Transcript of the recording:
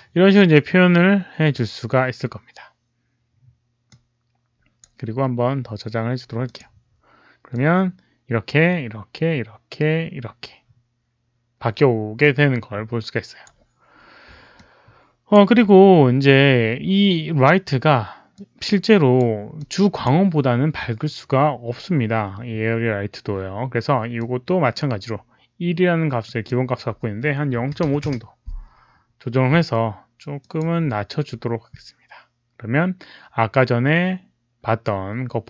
이런 식으로 이제 표현을 해줄 수가 있을 겁니다. 그리고 한번 더 저장을 해주도록 할게요. 그러면 이렇게 바뀌어오게 되는 걸 볼 수가 있어요. 그리고 이제 이 라이트가 실제로 주 광원보다는 밝을 수가 없습니다. 이 에어리 라이트도요. 그래서 이것도 마찬가지로 1이라는 값을 기본값을 갖고 있는데 한 0.5 정도 조정해서 조금은 낮춰주도록 하겠습니다. 그러면 아까 전에 봤던 거